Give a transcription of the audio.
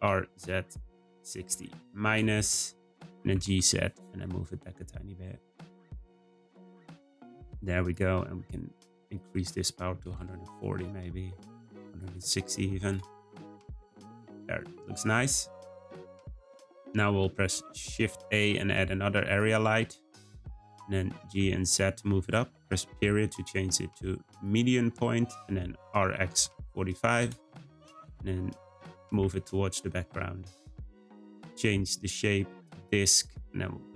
RZ60 minus, and then GZ, and then move it back a tiny bit. There we go, and we can increase this power to 140 maybe, 160 even. There, looks nice. Now we'll press Shift A and add another area light. And then G and Z to move it up. Press period to change it to median point, and then RX45. And then move it towards the background. Change the shape, disk, and then we'll